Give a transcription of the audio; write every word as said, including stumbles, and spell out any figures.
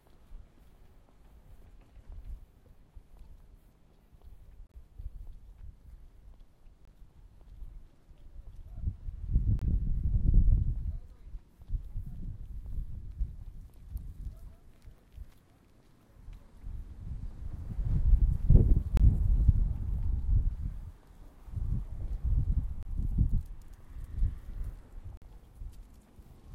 (no speech)